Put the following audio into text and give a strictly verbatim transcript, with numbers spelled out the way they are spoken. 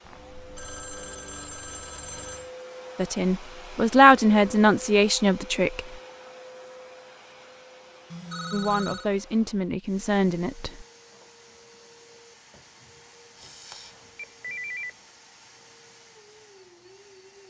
But-in was loud in her denunciation of the trick, one of those intimately concerned in it.